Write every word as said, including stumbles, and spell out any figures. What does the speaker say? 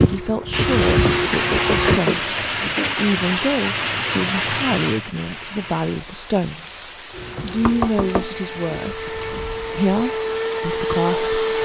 he felt sure that it was so, even though he was entirely ignorant of the value of the stones. "Do you know what it is worth?" he asked, with the clasp.